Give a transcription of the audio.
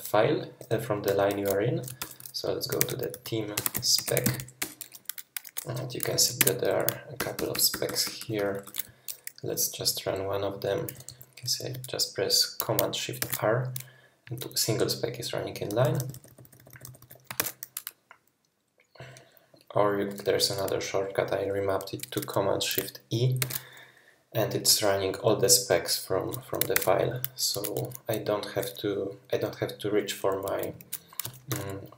file from the line you are in. So let's go to the team spec, and you can see that there are a couple of specs here. Let's just run one of them. You can see just press Command-Shift-R, and a single spec is running in line. Or there's another shortcut, I remapped it to Command-Shift-E, and it's running all the specs from the file. So I don't have to reach for my